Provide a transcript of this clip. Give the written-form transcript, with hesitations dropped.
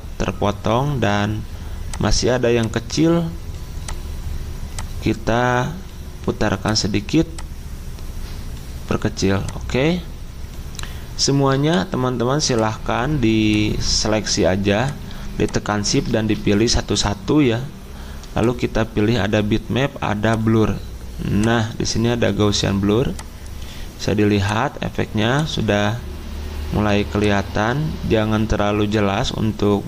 terpotong dan masih ada yang kecil, kita putarkan sedikit, perkecil. Oke. Semuanya teman-teman silahkan diseleksi aja, ditekan shift dan dipilih satu-satu ya. Lalu kita pilih ada bitmap, ada blur. Nah, di sini ada Gaussian blur. Bisa dilihat efeknya sudah mulai kelihatan. Jangan terlalu jelas untuk